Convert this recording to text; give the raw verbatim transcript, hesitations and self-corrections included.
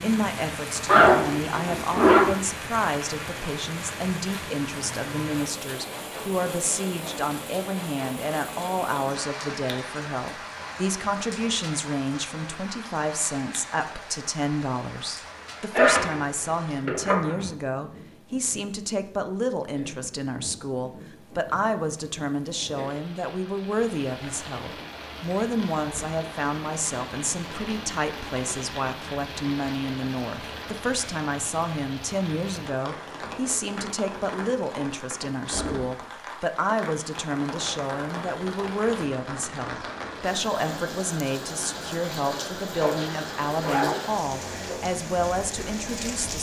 In my efforts to learn money, I have often been surprised at the patience and deep interest of the ministers, who are besieged on every hand and at all hours of the day for help. These contributions range from twenty-five cents up to ten dollars. The first time I saw him ten years ago, he seemed to take but little interest in our school, but I was determined to show him that we were worthy of his help. More than once I have found myself in some pretty tight places while collecting money in the North. The first time I saw him ten years ago, he seemed to take but little interest in our school, but I was determined to show him that we were worthy of his help. Special effort was made to secure help for the building of Alabama Hall, as well as to introduce the